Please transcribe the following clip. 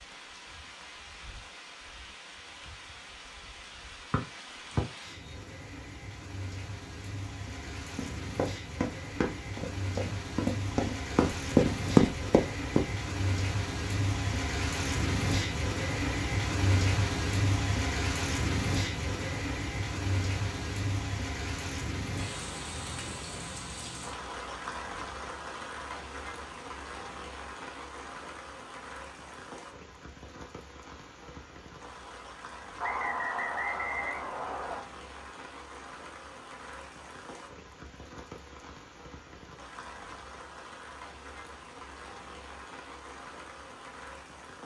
(no speech)